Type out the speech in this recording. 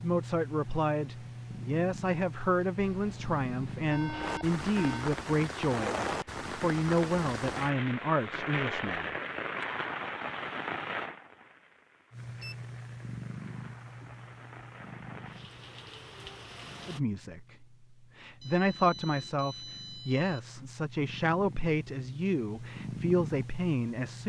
Mozart replied, "Yes, I have heard of England's triumph, and indeed with great joy, for you know well that I am an arch Englishman." Music. Then I thought to myself, yes, such a shallow pate as you feels a pain as